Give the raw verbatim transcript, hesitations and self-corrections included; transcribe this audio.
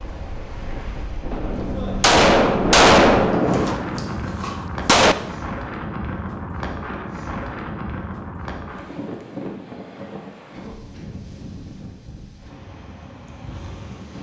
(no speech)